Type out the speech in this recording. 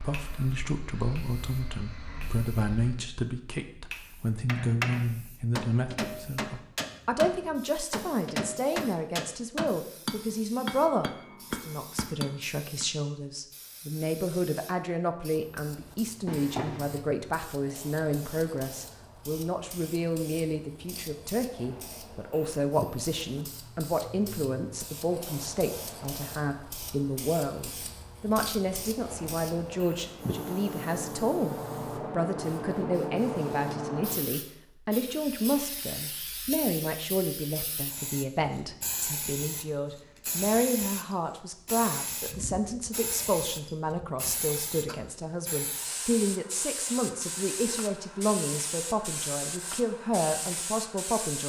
Buff, indestructible automaton, bred by nature to be kicked when things go wrong in the domestic circle. I don't think I'm justified in staying there against his will, because he's my brother. Mr. Knox could only shrug his shoulders. The neighbourhood of Adrianople and the eastern region, where the great battle is now in progress, will not reveal merely the future of Turkey, but also what position and what influence the Balkan states are to have in the world. The Marchioness did not see why Lord George should leave the house at all. Brotherton couldn't know anything about it in Italy, and if George must go, Mary might surely be left there for the event. It had been endured. Mary in her heart was glad that the sentence of expulsion from Manor Cross still stood against her husband, feeling that 6 months of reiterated longings for Popenjoy would kill her and possible Popenjoy